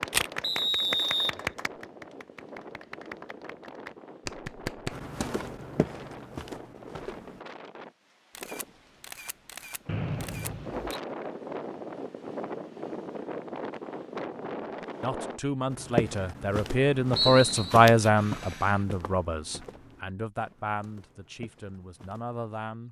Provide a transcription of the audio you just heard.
Not 2 months later, there appeared in the forests of Ryazan a band of robbers, and of that band the chieftain was none other than